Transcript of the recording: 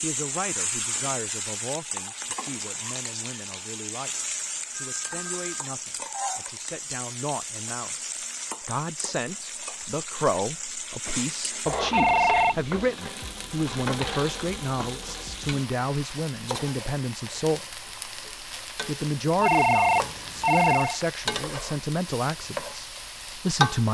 He is a writer who desires above all things to see what men and women are really like, to extenuate nothing, and to set down naught in malice. God sent the crow a piece of cheese. Have you written it? He was one of the first great novelists to endow his women with independence of soul. With the majority of novelists, women are sexual or sentimental accidents. Listen to my